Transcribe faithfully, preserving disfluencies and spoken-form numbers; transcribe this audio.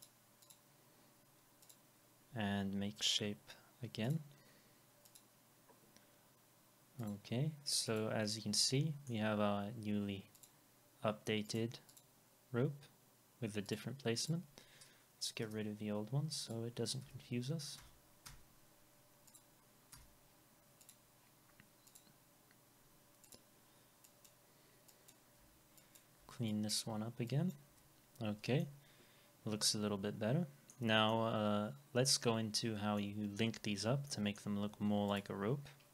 and make shape again. Okay, so as you can see, we have our newly updated rope with a different placement. Let's get rid of the old one so it doesn't confuse us. Clean this one up again. Okay, looks a little bit better. Now uh, let's go into how you link these up to make them look more like a rope.